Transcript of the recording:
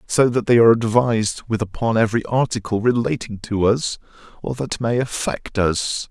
so that they are advised with upon every article relating to us, or that may affect us.